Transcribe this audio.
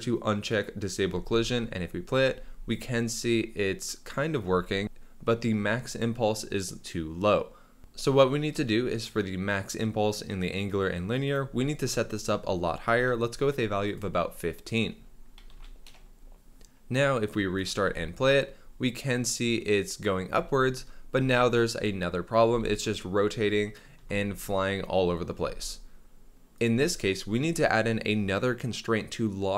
to uncheck disable collision, and if we play it, we can see it's kind of working, but the max impulse is too low. So what we need to do is for the max impulse in the angular and linear, we need to set this up a lot higher. Let's go with a value of about 15. Now if we restart and play it, we can see it's going upwards, but now there's another problem. It's just rotating and flying all over the place. In this case, we need to add in another constraint to lock